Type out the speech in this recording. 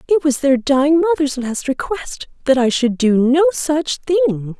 It was their dying mother's last request that I should do no such thing.